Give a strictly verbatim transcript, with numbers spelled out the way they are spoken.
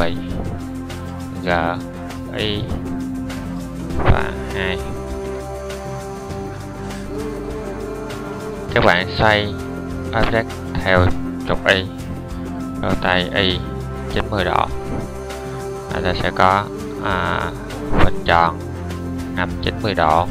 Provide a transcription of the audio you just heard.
bảy G Y và hai. Các bạn xoay object theo trục Y, rồi tay Y chín mươi độ, ta sẽ có à, vạch tròn ngầm chín mươi độ.